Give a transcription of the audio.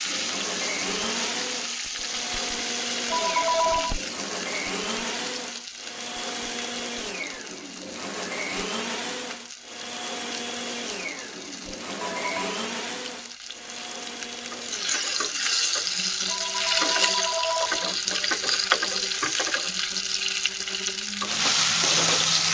(no speech)